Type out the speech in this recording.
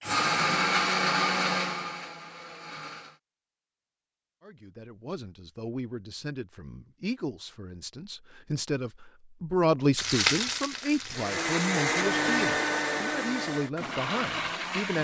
Argue that it wasn't as though we were descended from eagles, for instance, instead of, broadly speaking, from ape-like or monkeyish beings, not easily left behind, even